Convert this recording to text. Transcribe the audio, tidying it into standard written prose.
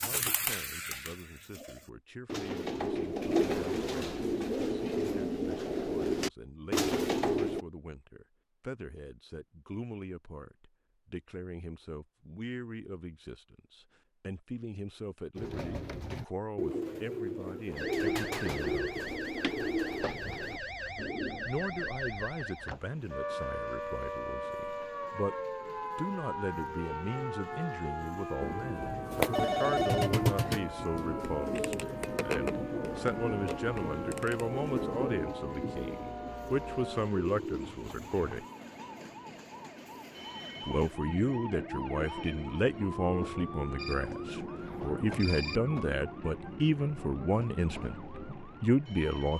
All his parents and brothers and sisters were cheerfully embracing and laid course for the winter. Featherhead sat gloomily apart, declaring himself weary of existence, and feeling himself at liberty to quarrel with everybody and everything. Nor do I advise its abandonment, sire, replied Wolsey, but do not let it be a means of injuring you with all men. For the cardinal would not be so repulsed, and sent one of his gentlemen to crave a moment's audience of the king, which with some reluctance was accorded. Well for you that your wife didn't let you fall asleep on the grass, for if you had done that but even for one instant, you'd be a lost